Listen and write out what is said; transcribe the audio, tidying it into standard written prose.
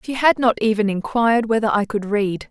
He had not even inquired whether I could read.